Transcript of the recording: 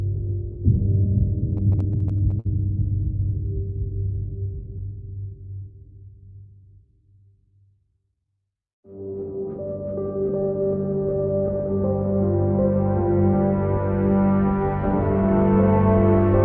(no speech)